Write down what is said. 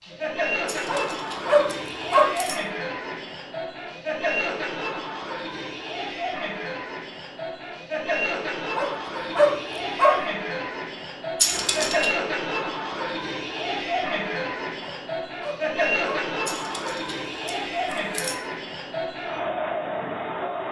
(no speech)